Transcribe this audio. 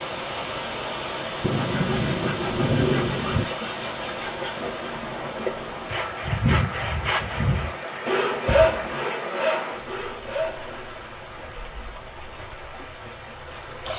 (no speech)